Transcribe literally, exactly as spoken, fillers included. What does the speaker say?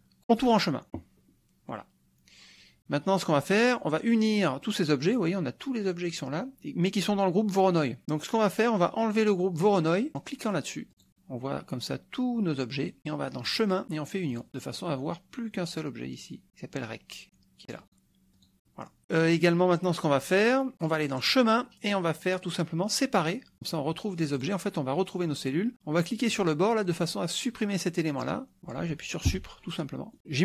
contour en chemin. Voilà. Maintenant, ce qu'on va faire, on va unir tous ces objets. Vous voyez, on a tous les objets qui sont là, mais qui sont dans le groupe Voronoi. Donc, ce qu'on va faire, on va enlever le groupe Voronoi en cliquant là-dessus. On voit comme ça tous nos objets, et on va dans chemin, et on fait union, de façon à avoir plus qu'un seul objet ici, qui s'appelle rec, qui est là. Voilà. Euh, également, maintenant, ce qu'on va faire, on va aller dans chemin, et on va faire tout simplement séparer. Comme ça, on retrouve des objets. En fait, on va retrouver nos cellules. On va cliquer sur le bord, là, de façon à supprimer cet élément-là. Voilà, j'appuie sur Supr, tout simplement.